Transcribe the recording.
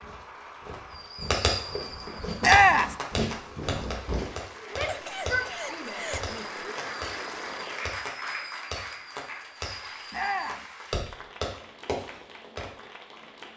(no speech)